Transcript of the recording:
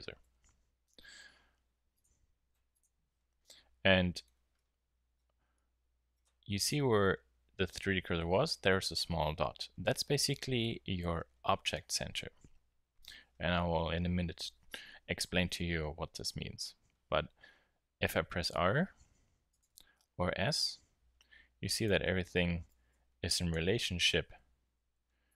So, and you see where the 3D cursor was, there's a small dot. That's basically your object center. And I will in a minute explain to you what this means. But if I press R or S, you see that everything is in relationship